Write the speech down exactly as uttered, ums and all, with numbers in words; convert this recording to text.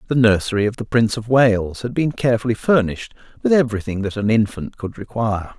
The nursery of the Prince of Wales had been carefully furnished with everything that an infant could require.